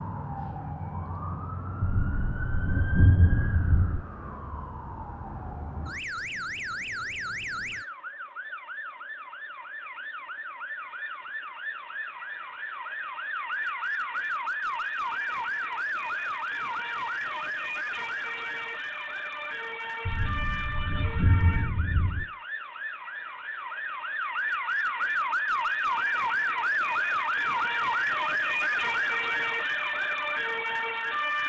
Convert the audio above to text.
(no speech)